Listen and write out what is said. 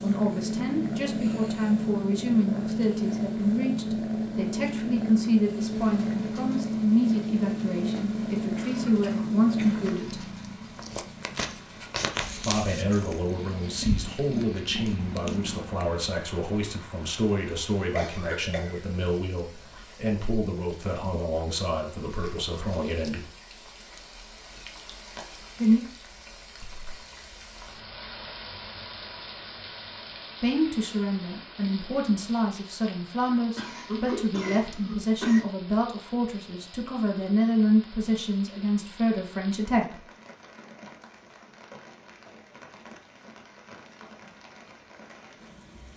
On August 10, just before time for resuming hostilities had been reached, they tactfully conceded this point and promised immediate evacuation if the treaty were at once concluded. Bob had entered the lower room, seized hold of the chain by which the flour sacks were hoisted from story to story by connection with the mill wheel, and pulled the rope that hung alongside for the purpose of throwing it in. Paying to surrender an important slice of southern Flanders, but to be left in possession of a belt of fortresses to cover their Netherland possessions against further French attack.